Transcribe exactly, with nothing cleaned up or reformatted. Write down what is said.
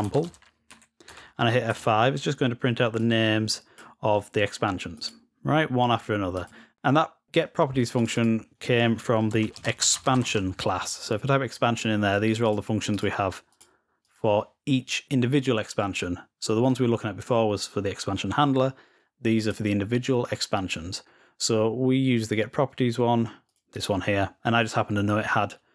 example, and I hit F five, it's just going to print out the names of the expansions, right? One after another. And that get properties function came from the expansion class. So if I type expansion in there, these are all the functions we have for each individual expansion. So the ones we were looking at before was for the expansion handler. These are for the individual expansions. So we use the get properties one, this one here, and I just happen to know it had